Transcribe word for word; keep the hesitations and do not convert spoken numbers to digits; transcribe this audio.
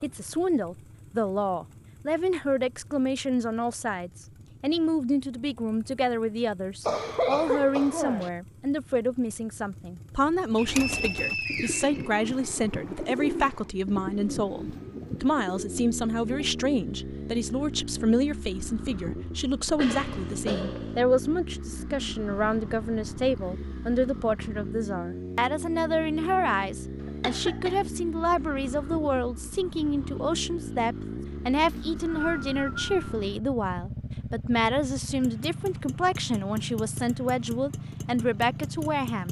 It's a swindle. The law. Levin heard exclamations on all sides, and he moved into the big room together with the others, all hurrying somewhere and afraid of missing something. Upon that motionless figure, his sight gradually centered with every faculty of mind and soul. To Miles, it seemed somehow very strange that his lordship's familiar face and figure should look so exactly the same. There was much discussion around the governor's table under the portrait of the Tsar. That is another in her eyes, and she could have seen the libraries of the world sinking into ocean's depth and have eaten her dinner cheerfully the while. But matters assumed a different complexion when she was sent to Edgewood and Rebecca to Wareham.